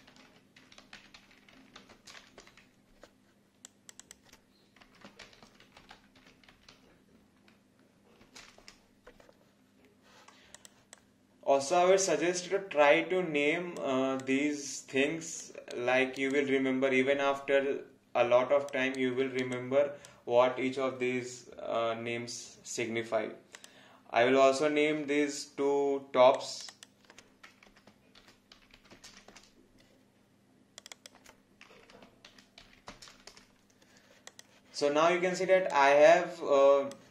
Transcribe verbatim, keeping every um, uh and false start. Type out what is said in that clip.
Also, I would suggest you to try to name uh, these things like you will remember. Even after a lot of time, you will remember what each of these uh, names signify. I will also name these two tops. So now you can see that I have uh,